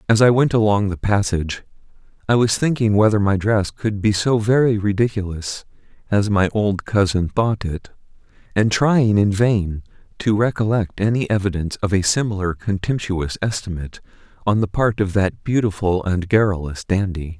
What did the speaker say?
As I went along the passage, I was thinking whether my dress could be so very ridiculous as my old cousin thought it, and trying in vain to recollect any evidence of a similar contemptuous estimate on the part of that beautiful and garrulous dandy.